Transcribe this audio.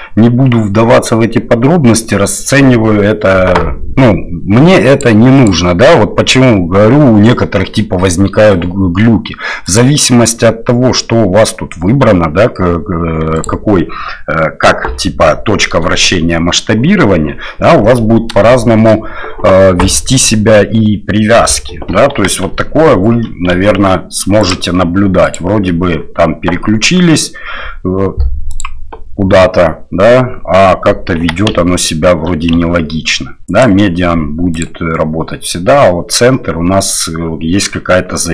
Не буду вдаваться в эти подробности, расцениваю это, мне это не нужно, да, вот почему говорю, у некоторых типа возникают глюки. В зависимости от того, что у вас тут выбрано, да, как типа точка вращения масштабирования, да, у вас будет по-разному вести себя и привязки, да, то есть вот такое вы, наверное, сможете наблюдать. Вроде бы там переключились куда-то, да, а как-то ведет оно себя вроде нелогично, да, медиан будет работать всегда, а вот центр у нас есть какая-то зависимость.